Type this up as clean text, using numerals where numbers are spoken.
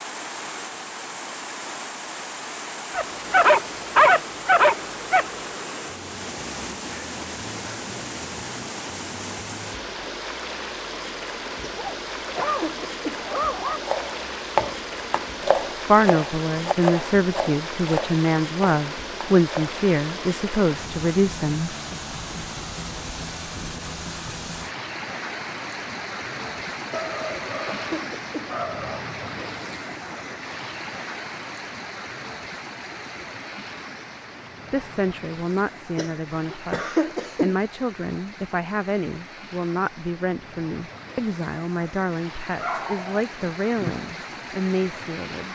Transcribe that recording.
Far nobler than the servitude to which a man's love, when sincere, is supposed to reduce him. This century will not see another Bonaparte, and my children, if I have any, will not be rent from me. Exile, my darling pets, is like the railing, emaciated,